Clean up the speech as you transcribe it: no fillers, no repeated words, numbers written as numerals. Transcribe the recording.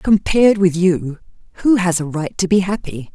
Compared with you, who has a right to be happy?